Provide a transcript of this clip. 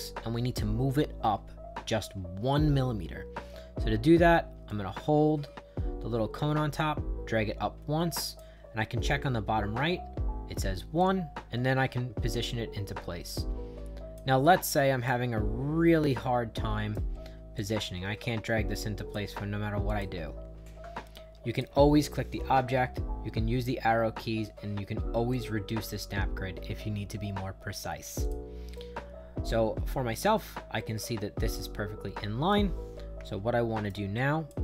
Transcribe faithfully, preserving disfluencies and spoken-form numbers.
and we need to move it up just one millimeter. So to do that, I'm gonna hold the little cone on top, drag it up once, and I can check on the bottom right, it says one, and then I can position it into place. Now let's say I'm having a really hard time positioning. I can't drag this into place for no matter what I do. You can always click the object, you can use the arrow keys, and you can always reduce the snap grid if you need to be more precise. So for myself, I can see that this is perfectly in line. So what I want to do now